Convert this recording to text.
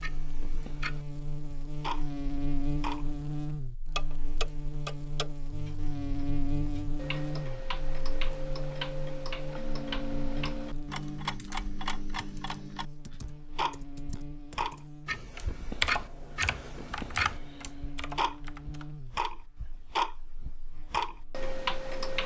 (no speech)